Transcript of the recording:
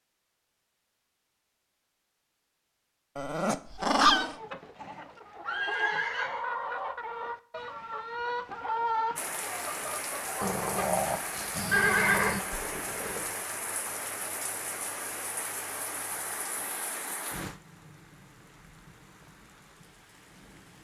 (no speech)